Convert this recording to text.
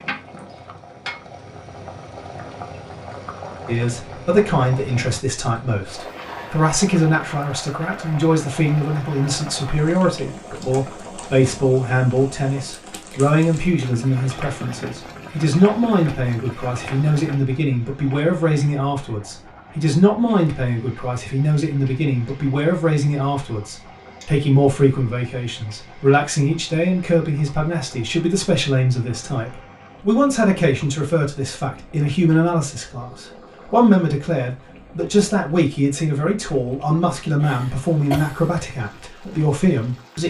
Ideas are the kind that interest this type most. Thoracic is a natural aristocrat who enjoys the feeling of a little instant superiority. Football, baseball, handball, tennis, rowing and pugilism are his preferences. He does not mind paying a good price if he knows it in the beginning, but beware of raising it afterwards. Taking more frequent vacations, relaxing each day and curbing his pugnacity should be the special aims of this type. We once had occasion to refer to this fact in a human analysis class. One member declared that just that week he had seen a very tall, unmuscular man performing an acrobatic act at the Orpheum.